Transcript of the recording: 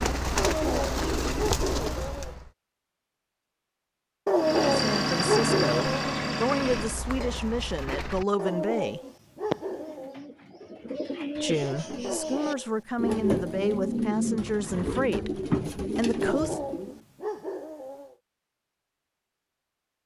San Francisco, going to the Swedish mission at Golovin Bay. June, schooners were coming into the bay with passengers and freight, and the coast